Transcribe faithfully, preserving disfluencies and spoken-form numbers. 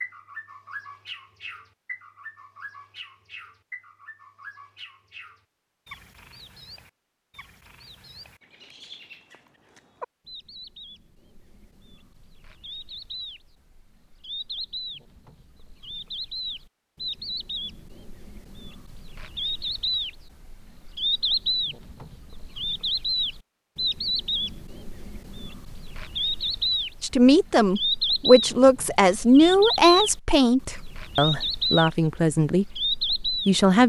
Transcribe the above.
To meet them, which looks as new as paint. Well, laughing pleasantly, you shall have